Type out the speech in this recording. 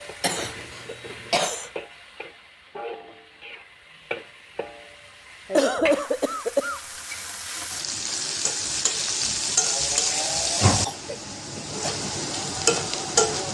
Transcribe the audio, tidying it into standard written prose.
(no speech)